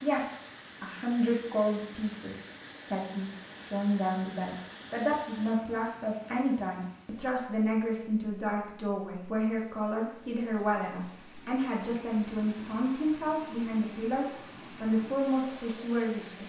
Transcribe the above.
Yes, 100 gold pieces, said he, throwing down the bell. But that would not last us any time. He thrust the negress into a dark doorway, where her collar hid her well enough, and had just time to ensconce himself behind the pillar when the foremost pursuer reached him.